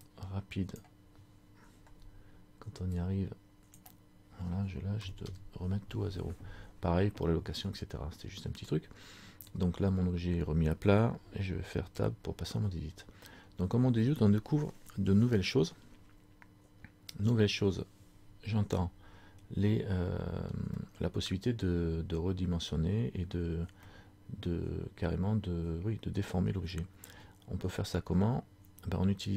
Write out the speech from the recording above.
rapide quand on y arrive. Voilà, je lâche de remettre tout à 0. Pareil pour les locations, etc. C'était juste un petit truc. Donc là, mon objet est remis à plat et je vais faire tab pour passer en mode edit. Donc en mode edit, on découvre de nouvelles choses. Nouvelles choses, j'entends la possibilité de redimensionner et carrément de déformer l'objet. On peut faire ça comment? En utilisant